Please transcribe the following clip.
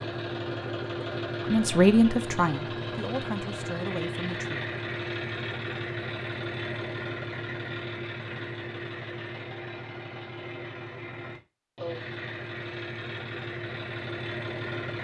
and it's radiant of triumph. The old hunter strode away from the tree.